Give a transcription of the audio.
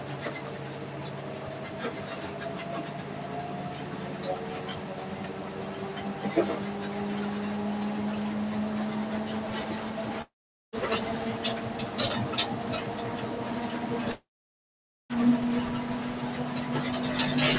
(no speech)